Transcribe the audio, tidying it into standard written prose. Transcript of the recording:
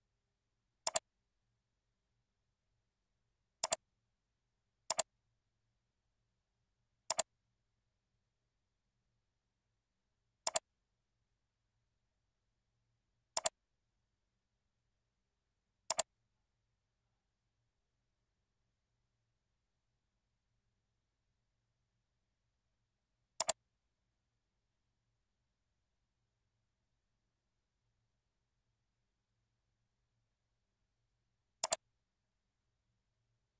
(no speech)